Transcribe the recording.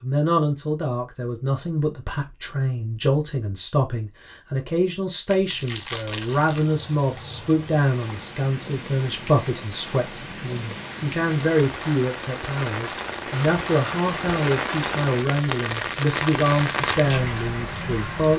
From then on until dark there was nothing but the packed train, jolting and stopping, and occasional stations where ravenous mobs swooped down on the scantily furnished buffet and swept it clean. We found very few except ours, and after a half hour of futile wrangling lifted his arms despairingly through.